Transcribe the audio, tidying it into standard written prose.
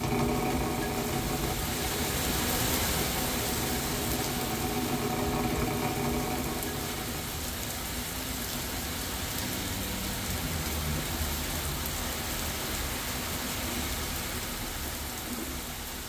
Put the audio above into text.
(no speech)